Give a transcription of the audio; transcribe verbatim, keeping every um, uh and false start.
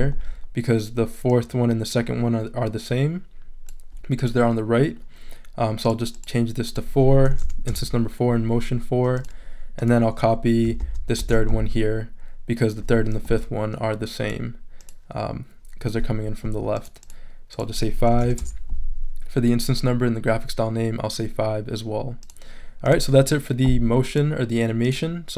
because the fourth one and the second one are, are the same because they're on the right. Um, so I'll just change this to four, instance number four and motion four, and then I'll copy this third one here because the third and the fifth one are the same um, because they're coming in from the left. So I'll just say five. For the instance number and the graphic style name, I'll say five as well. All right, so that's it for the motion or the animation. So